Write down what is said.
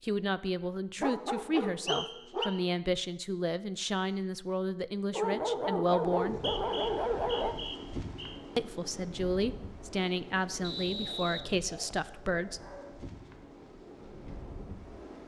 He would not be able in truth to free herself from the ambition to live and shine in this world of the English rich and well-born. Delightful, said Julie, standing absently before a case of stuffed birds.